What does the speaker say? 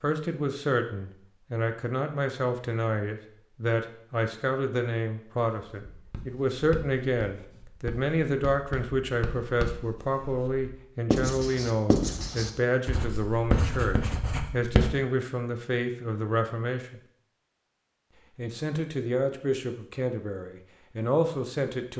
First it was certain, and I could not myself deny it, that I scouted the name Protestant. It was certain again that many of the doctrines which I professed were popularly and generally known as badges of the Roman Church, as distinguished from the faith of the Reformation. And sent it to the Archbishop of Canterbury, and also sent it to